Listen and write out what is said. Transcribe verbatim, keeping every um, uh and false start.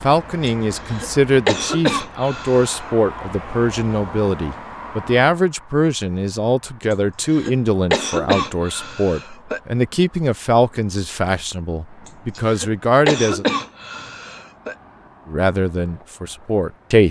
Falconing is considered the chief outdoor sport of the Persian nobility, but the average Persian is altogether too indolent for outdoor sport, and the keeping of falcons is fashionable, because regarded as a rather than for sport. Taste.